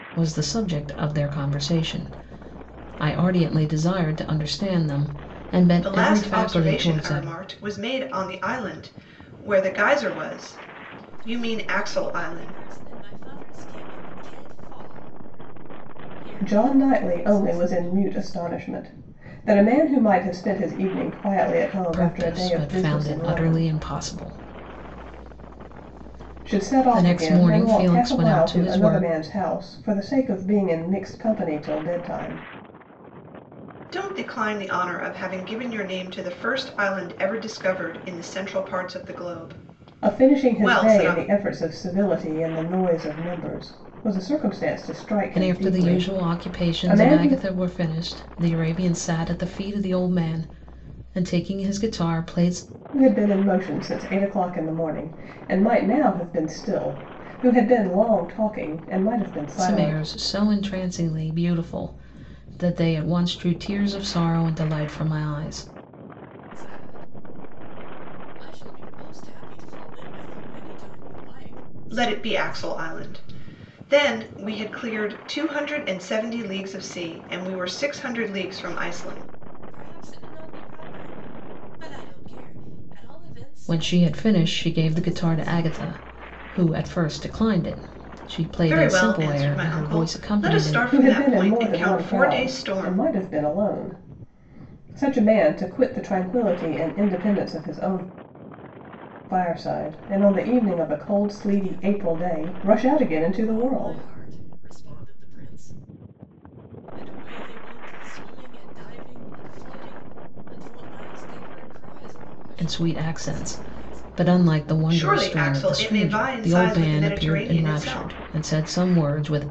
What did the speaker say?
was the subject of their conversation. I ardently desired to understand them, and bent every faculty towards them. The last observation, I remarked, was made on the island where the geyser was. You mean Axel Island. John Knightley only was in mute astonishment. That a man who might have spent his evening quietly at home after a day of business found it utterly impossible. Should set off the next morning, Felix went out to his another man's house for the sake of being in mixed company till bedtime. Don't decline the honor of having given your name to the first island ever discovered in the central parts of the globe. Of finishing his day in the efforts of civility and the noise of numbers was a circumstance to strike him. And after the usual occupations of Agatha were finished, the Arabian sat at the feet of the old man, and taking his guitar, played. Who had been in motion since 8 o'clock in the morning, and might now have been still, who had been long talking, and might have been silent. Some airs so entrancingly beautiful that they at once drew tears of sorrow and delight from my eyes. Let it be Axel Island. Then we had cleared 270 leagues of sea, and we were 600 leagues from Iceland. When she had finished, she gave the guitar to Agatha, who at first declined it. She played a simple air, and her voice accompanied it. Let us start from that point and count 4 days' storm. And might have been alone. Such a man to quit the tranquillity and independence of his own fireside, and on the evening of a cold, sleety April day, rush out again into the world. Responded the prince. And away they went, swimming and diving and floating, until at last they heard cries in sweet accents. But unlike the wondrous strain of the stranger, the old man appeared enraptured, and said some words with